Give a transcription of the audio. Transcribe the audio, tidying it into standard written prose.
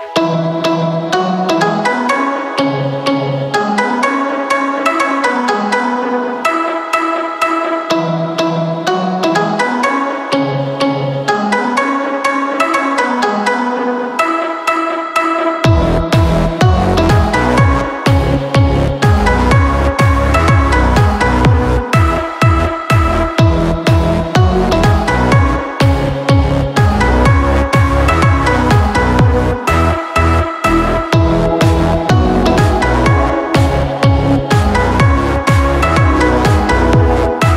(no speech)